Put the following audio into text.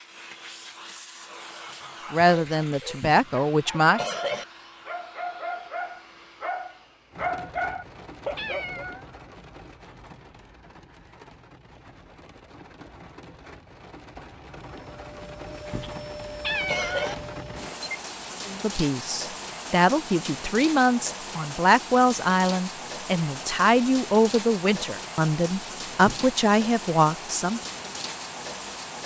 rather than the tobacco, which marks the peace. That'll give you 3 months on Blackwell's Island and will tide you over the winter. London, up which I have walked some